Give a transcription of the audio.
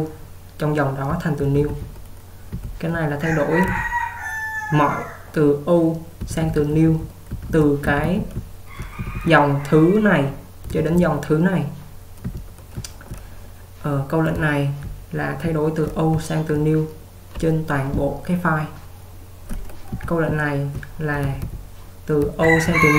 trong dòng đó thành từ new. Cái này là thay đổi mọi từ old sang từ new, từ cái dòng thứ này cho đến dòng thứ này. Ở câu lệnh này là thay đổi từ old sang từ new trên toàn bộ cái file. Câu lệnh này là từ old sang từ new